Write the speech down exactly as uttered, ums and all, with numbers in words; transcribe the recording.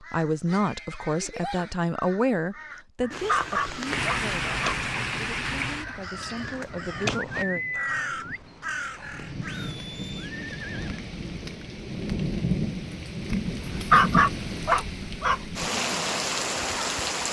I was not, of course, at that time aware that this appeared paradox was occasioned by the center of the visual area.